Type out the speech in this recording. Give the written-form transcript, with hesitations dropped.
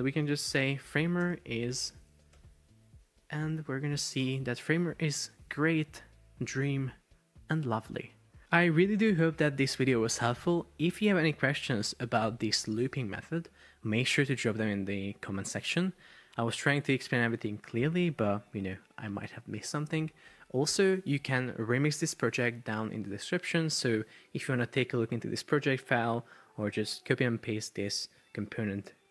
we can just say Framer is, and we're gonna see that Framer is great, dream, and lovely. I really do hope that this video was helpful. If you have any questions about this looping method, make sure to drop them in the comment section. I was trying to explain everything clearly, but you know, I might have missed something. Also, you can remix this project down in the description, so if you want to take a look into this project file or just copy and paste this component